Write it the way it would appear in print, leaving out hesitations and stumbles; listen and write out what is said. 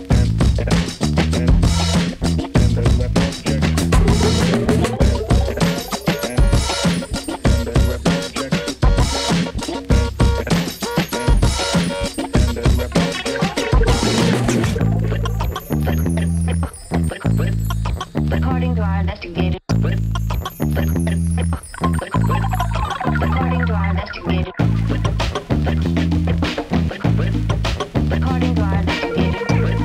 According to our investigators,